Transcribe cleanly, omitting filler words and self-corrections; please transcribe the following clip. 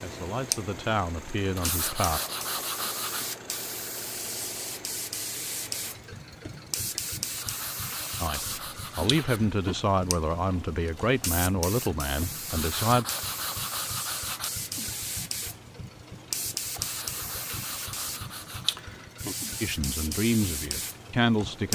As the lights of the town appeared on his path. Nice. I'll leave heaven to decide whether I'm to be a great man or a little man, and decide... visions and dreams of you. Candlestick